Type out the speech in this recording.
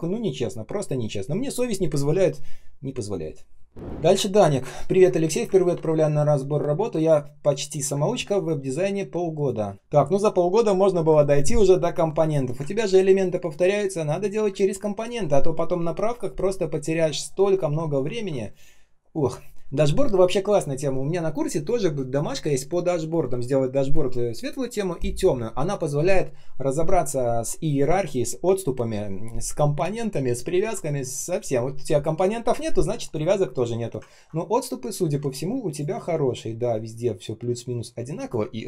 Ну, нечестно, просто нечестно. Мне совесть не позволяет. Дальше Даник. Привет, Алексей. Впервые отправляю на разбор работы. Я почти самоучка в веб-дизайне полгода. Так, ну за полгода можно было дойти уже до компонентов. У тебя же элементы повторяются. Надо делать через компоненты, а то потом на правках просто потеряешь столько много времени. Ох. Дашборд вообще классная тема. У меня на курсе тоже домашка есть по дашбордам. Сделать дашборд светлую тему и темную. Она позволяет разобраться с иерархией, с отступами, с компонентами, с привязками, со всем. Вот у тебя компонентов нету, значит привязок тоже нету. Но отступы, судя по всему, у тебя хорошие. Да, везде все плюс-минус одинаково. И